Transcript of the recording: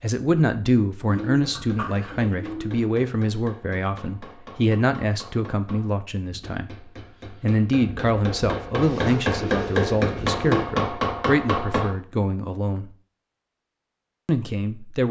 as it would not do for an earnest student like Heinrich to be away from his work very often. He had not asked to accompany Lottchen this time, and indeed Karl himself, a little anxious about the result of the Scarecrow, greatly preferred going alone. When morning came, there